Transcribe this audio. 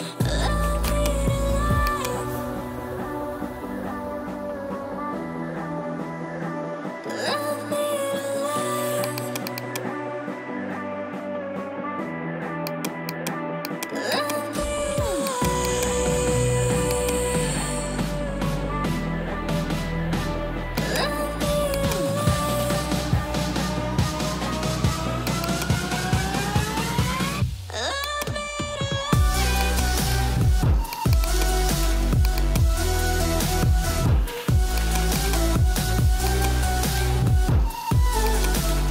(no speech)